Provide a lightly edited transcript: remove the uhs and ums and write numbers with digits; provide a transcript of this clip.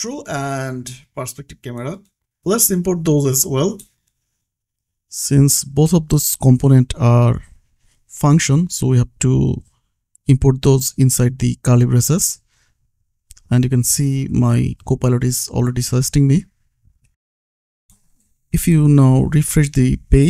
true and perspective camera. Let's import those as well. Since both of those components are function, so we have to import those inside the curly braces. And you can see my Copilot is already suggesting me. If you now refresh the page,